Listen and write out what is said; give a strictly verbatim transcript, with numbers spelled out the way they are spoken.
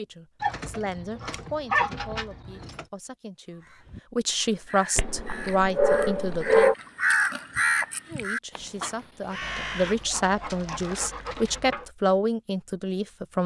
creature, slender, pointed hollow bit of suction tube, which she thrust right into the tube, through which she sucked up the rich sap or juice which kept flowing into the leaf from